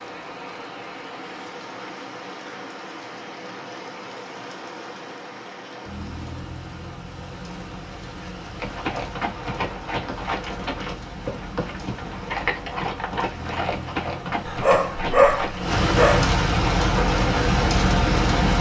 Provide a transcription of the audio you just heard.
(no speech)